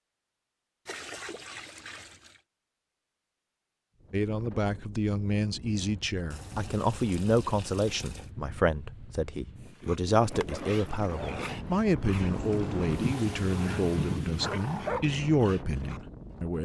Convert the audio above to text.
Laid on the back of the young man's easy chair. I can offer you no consolation, my friend, said he. Your disaster is irreparable. My opinion, old lady, returned the golden dustman, is your opinion.